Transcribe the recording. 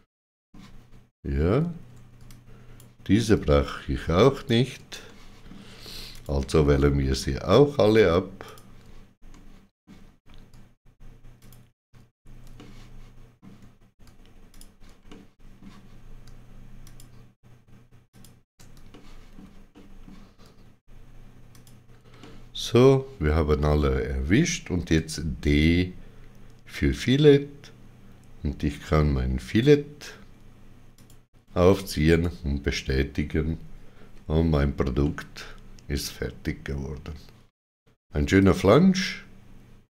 Ja, diese brauche ich auch nicht, also wählen wir sie auch alle ab. So, wir haben alle erwischt und jetzt D für Fillet und ich kann mein Fillet aufziehen und bestätigen und mein Produkt ist fertig geworden. Ein schöner Flansch